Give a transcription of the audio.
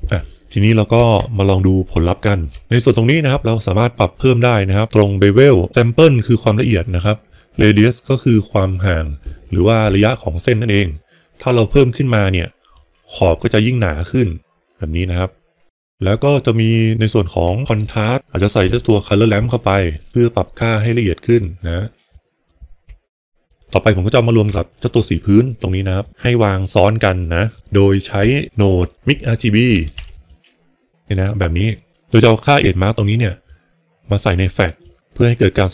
ทีนี้เราก็มาลองดูผลลัพธ์กันในส่วนตรงนี้นะครับเราสามารถปรับเพิ่มได้นะครับตรง bevel sample คือความละเอียดนะครับ radius ก็คือความห่างหรือว่าระยะของเส้นนั่นเองถ้าเราเพิ่มขึ้นมาเนี่ยขอบก็จะยิ่งหนาขึ้นแบบนี้นะครับแล้วก็จะมีในส่วนของ contrast อาจจะใส่ตัว color lamp เข้าไปเพื่อปรับค่าให้ละเอียดขึ้นนะต่อไปผมก็จะมารวมกับเจ้าตัวสีพื้นตรงนี้นะครับให้วางซ้อนกันนะโดยใช้โหนด mix RGB เนี่ยนะแบบนี้โดยจะเอาค่า edge mark ตรงนี้เนี่ยมาใส่ในแฟลชเพื่อให้เกิดการ